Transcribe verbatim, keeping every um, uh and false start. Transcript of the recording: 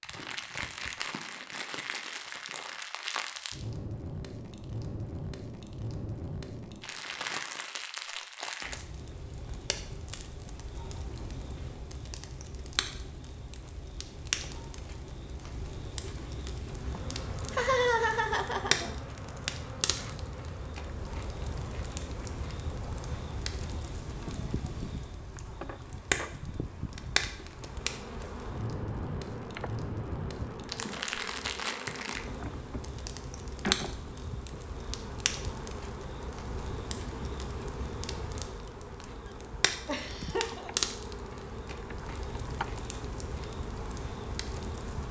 (no speech)